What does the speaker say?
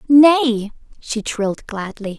"Nay," she trilled gladly.